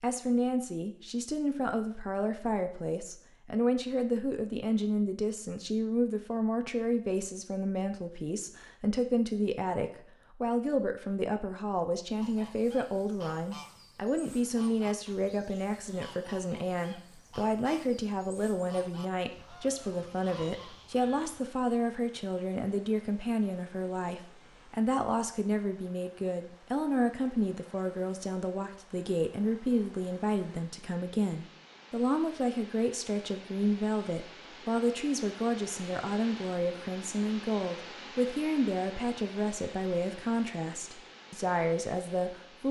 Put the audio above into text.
As for Nancy, she stood in front of the parlor fireplace, and when she heard the hoot of the engine in the distance, she removed the 4 mortuary vases from the mantelpiece and took them to the attic, while Gilbert from the upper hall was chanting a favorite old rhyme. I wouldn't be so mean as to rig up an accident for Cousin Anne, though I'd like her to have a little one every night, just for the fun of it. She had lost the father of her children and the dear companion of her life, and that loss could never be made good. Eleanor accompanied the 4 girls down the walk to the gate and repeatedly invited them to come again. The lawn looked like a great stretch of green velvet, while the trees were gorgeous in their autumn glory of crimson and gold, with here and there a patch of russet by way of contrast. Desires, as the